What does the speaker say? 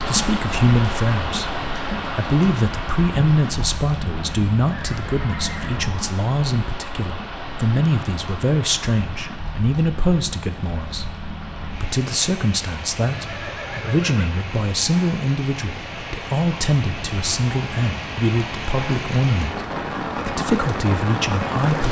To speak of human affairs, I believe that the preeminence of Sparta was due not to the goodness of each of its laws in particular, for many of these were very strange and even opposed to good morals, but to the circumstance that, originated by a single individual, they all tended to a single end, viz. public ornament. The difficulty of reaching a high